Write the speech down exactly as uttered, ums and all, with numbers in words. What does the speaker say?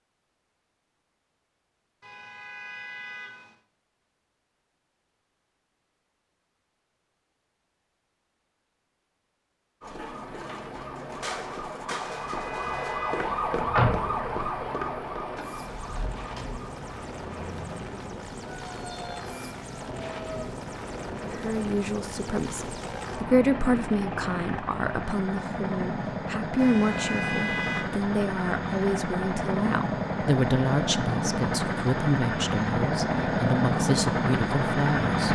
Her usual supremacy. The greater part of mankind are, upon the whole, happier and more cheerful than they are always willing to allow. There were the large baskets of fruit and vegetables, and the boxes of beautiful flowers.